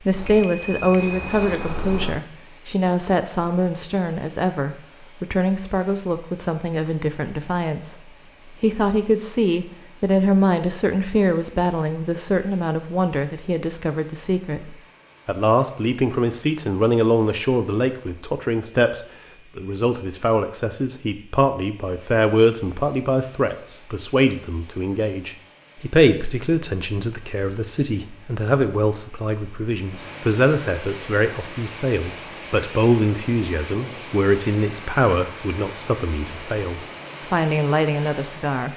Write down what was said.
Miss Bayliss had already recovered her composure. She now sat sombre and stern as ever, returning Spargo's look with something of indifferent defiance. He thought he could see that in her mind a certain fear was battling with a certain amount of wonder that he had discovered the secret. At last, leaping from his seat and running along the shore of the lake with tottering steps, the result of his foul excesses, he partly by fair words and partly by threats persuaded them to engage. He paid particular attention to the care of the city, and to have it well supplied with provisions, for zealous efforts very often failed, but bold enthusiasm, were it in its power, would not suffer me to fail. Finding and lighting another cigar.